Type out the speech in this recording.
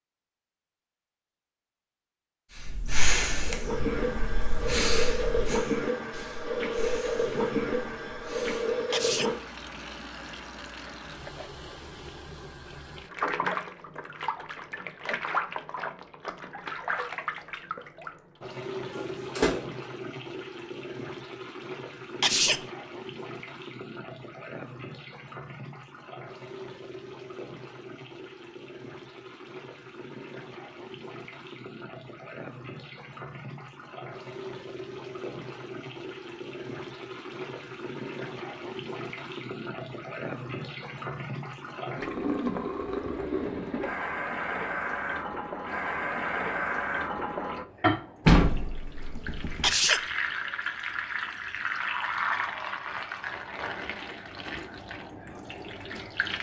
(no speech)